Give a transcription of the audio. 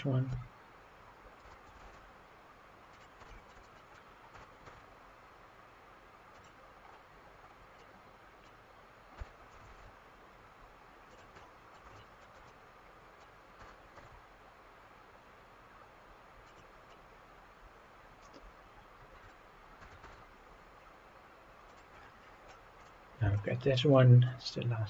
1. Okay, there's one still last.